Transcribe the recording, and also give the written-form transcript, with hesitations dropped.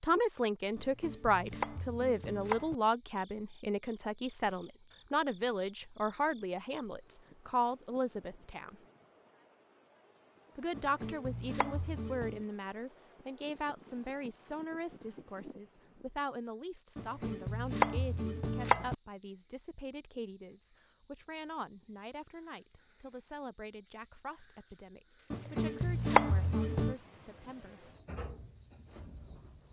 Thomas Lincoln took his bride to live in a little log cabin in a Kentucky settlement, not a village or hardly a hamlet, called Elizabethtown. The good doctor was even with his word in the matter, and gave out some very sonorous discourses, without in the least stopping the round gaieties kept up by these dissipated katydids, which ran on night after night till the celebrated Jack Frost epidemic, which occurred somewhere on the 1st of September.